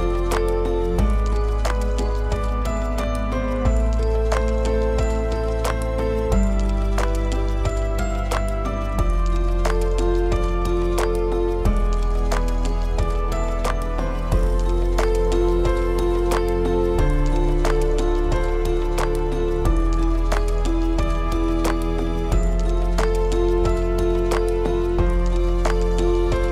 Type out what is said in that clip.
(no speech)